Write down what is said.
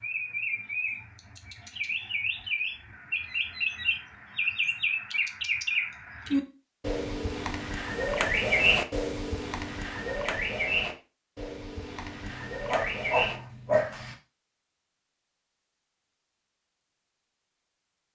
(no speech)